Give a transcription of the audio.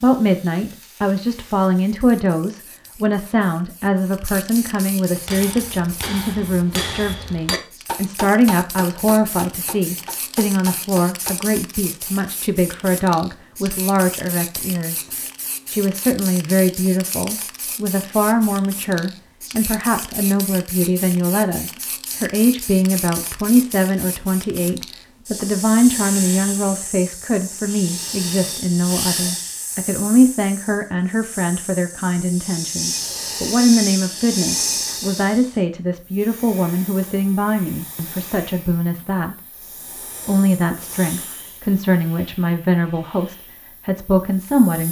About midnight, I was just falling into a doze when a sound, as of a person coming with a series of jumps into the room, disturbed me, and starting up, I was horrified to see, sitting on the floor, a great beast much too big for a dog, with large erect ears. She was certainly very beautiful, with a far more mature and perhaps a nobler beauty than Yoletta's, her age being about 27 or 28, but the divine charm in the young girl's face could, for me, exist in no other. I could only thank her and her friend for their kind intentions. But what in the name of goodness was I to say to this beautiful woman who was sitting by me for such a boon as that? Only that strength, concerning which my venerable host had spoken somewhat